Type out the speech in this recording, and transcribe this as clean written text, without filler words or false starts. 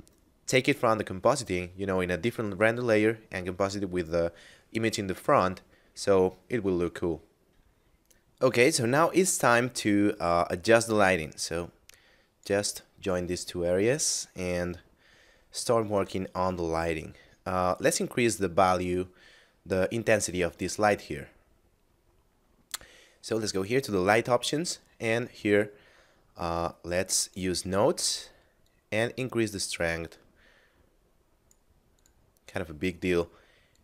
take it from the compositing, you know, in a different render layer and composite it with the image in the front, so it will look cool. Okay, so now it's time to adjust the lighting. So just join these two areas and start working on the lighting. Let's increase the value, the intensity of this light here. So let's go here to the light options, and here let's use nodes and increase the strength. Kind of a big deal.